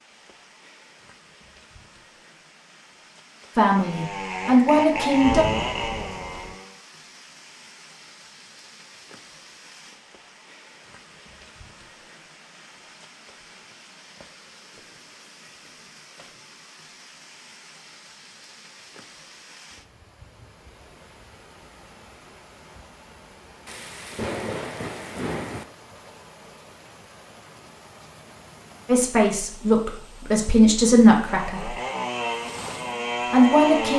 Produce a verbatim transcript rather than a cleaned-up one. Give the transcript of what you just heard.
family, and when a kingdom his face looked as pinched as a nutcracker, and when a king